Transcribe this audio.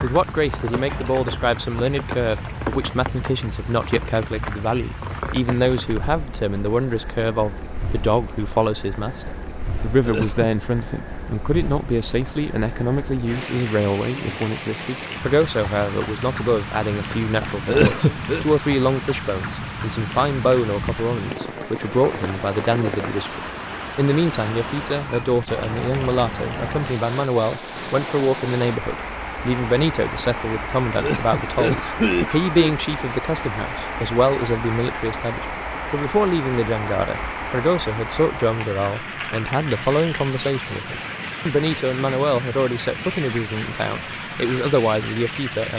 With what grace did he make the ball describe some learned curve of which mathematicians have not yet calculated the value, even those who have determined the wondrous curve of the dog who follows his master? The river was there in front of him, and could it not be as safely and economically used as a railway if one existed? Fragoso, however, was not above adding a few natural flowers, 2 or 3 long fish bones, and some fine bone or copper ornaments, which were brought him by the dandies of the district. In the meantime, Yaquita, her daughter, and the young mulatto, accompanied by Manuel, went for a walk in the neighbourhood, leaving Benito to settle with the commandant about the tolls, he being chief of the custom house, as well as of the military establishment. But before leaving the jangada, Fragoso had sought Joam Garral and had the following conversation with him. Benito and Manuel had already set foot in a Brazilian town. It was otherwise with Yaquita